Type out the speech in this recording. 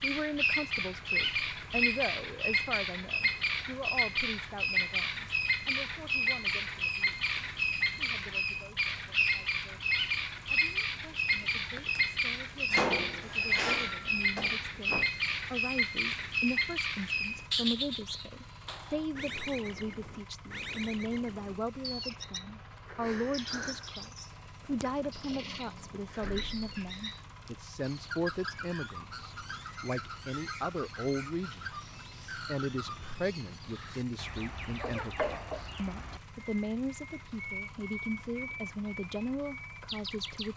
We were in the constable's troop, and though, as far as I know, we were all pretty stout men of arms, and were 41 against the police. We had little devotion to what was like I do not question that the great disparity of morals which is observable in the United States arises, in the first instance, from religious faith. Save the Poles, we beseech thee, in the name of thy well-beloved Son, our Lord Jesus Christ, who died upon the cross for the salvation of men. It sends forth its immigrants, like any other old region, and it is pregnant with industry and enterprise. Not that the manners of the people may be considered as one of the general causes to which